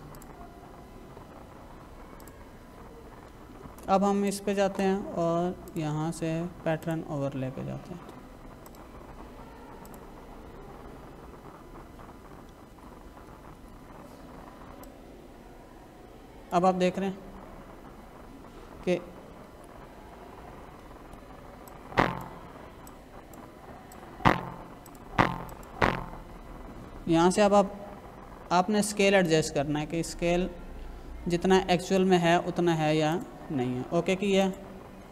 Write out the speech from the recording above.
अब हम इस पे जाते हैं और यहाँ से पैटर्न ओवरले पे जाते हैं। अब आप देख रहे हैं कि यहाँ से अब आपने स्केल एडजस्ट करना है कि स्केल जितना एक्चुअल में है उतना है या नहीं है। ओके किया।